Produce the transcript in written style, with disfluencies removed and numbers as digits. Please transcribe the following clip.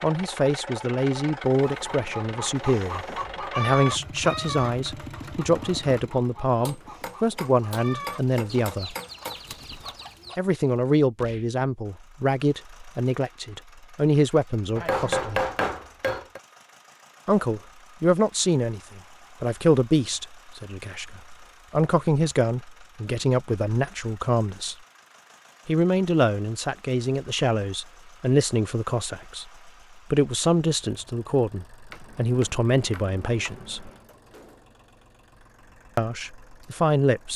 On his face was the lazy, bored expression of a superior, and having shut his eyes, he dropped his head upon the palm, first of one hand and then of the other. Everything on a real brave is ample, ragged and neglected. Only his weapons are costly. "Uncle, you have not seen anything, but I've killed a beast," said Lukashka, uncocking his gun and getting up with unnatural calmness. He remained alone and sat gazing at the shallows and listening for the Cossacks. But it was some distance to the cordon, and he was tormented by impatience. The fine lips